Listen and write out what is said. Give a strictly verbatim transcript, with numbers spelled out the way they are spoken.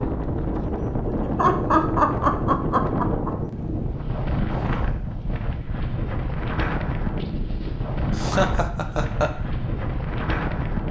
(no speech)